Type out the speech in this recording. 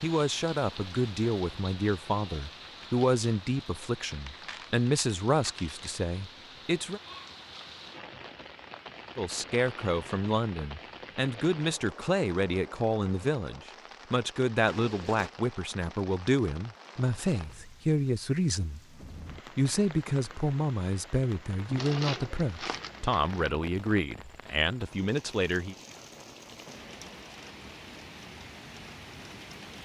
He was shut up a good deal with my dear father, who was in deep affliction, and Mrs. Rusk used to say, "It's a little scarecrow from London, and good Mr. Clay ready at call in the village. Much good that little black whippersnapper will do him." "My faith, here is reason. You say because poor mamma is buried there, you will not approach." Tom readily agreed, and a few minutes later he